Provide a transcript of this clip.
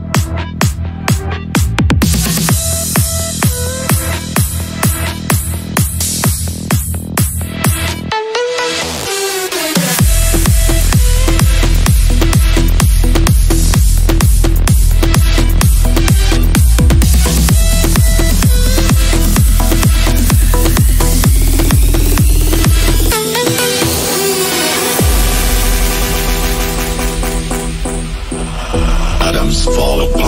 Atoms fall apart.